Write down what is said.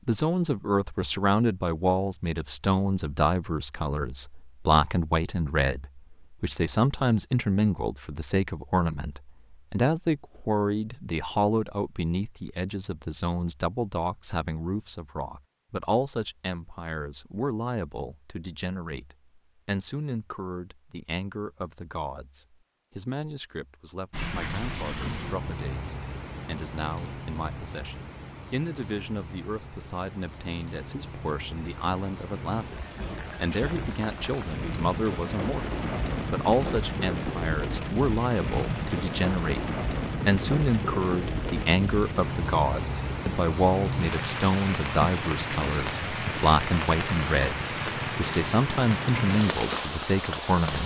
The zones of earth were surrounded by walls made of stones of divers colors, black and white and red, which they sometimes intermingled for the sake of ornament, and as they quarried they hollowed out beneath the edges of the zones double docks having roofs of rock. But all such empires were liable to degenerate, and soon incurred the anger of the gods. His manuscript was left with my grandfather Drupades, and is now in my possession. In the division of the earth Poseidon obtained as his portion the island of Atlantis, and there he begat children whose mother was immortal. But all such empires were liable to degenerate, and soon incurred the anger of the gods, by walls made of stones of divers colors, black and white and red, which they sometimes intermingled for the sake of ornament.